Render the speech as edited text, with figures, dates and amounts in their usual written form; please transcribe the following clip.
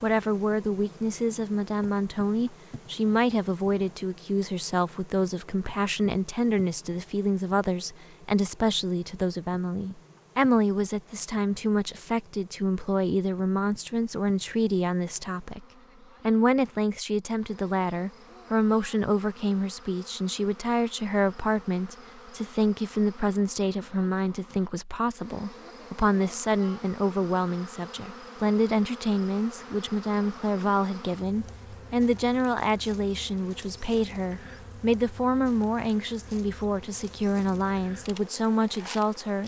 Whatever were the weaknesses of Madame Montoni, she might have avoided to accuse herself with those of compassion and tenderness to the feelings of others, and especially to those of Emily. Emily was at this time too much affected to employ either remonstrance or entreaty on this topic, and when at length she attempted the latter, her emotion overcame her speech, and she retired to her apartment to think, if in the present state of her mind to think was possible, upon this sudden and overwhelming subject. Splendid entertainments which Madame Clairval had given, and the general adulation which was paid her, made the former more anxious than before to secure an alliance that would so much exalt her